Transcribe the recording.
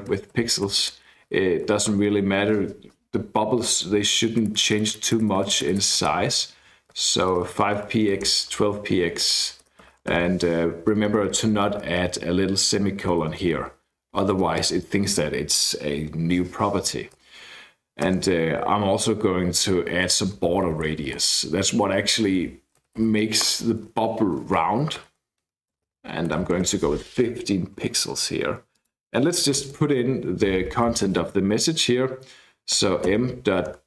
with pixels, it doesn't really matter. The bubbles, they shouldn't change too much in size. So 5px, 12px, and remember to not add a little semicolon here. Otherwise, it thinks that it's a new property. And I'm also going to add some border radius. That's what actually makes the bubble round. And I'm going to go with 15 pixels here. And let's just put in the content of the message here. So m.dot